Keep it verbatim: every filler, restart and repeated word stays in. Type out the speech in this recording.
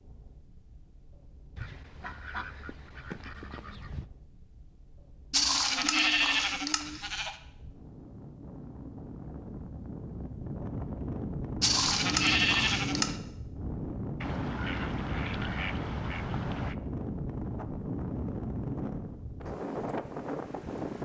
(no speech)